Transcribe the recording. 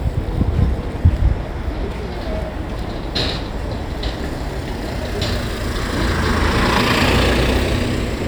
(no speech)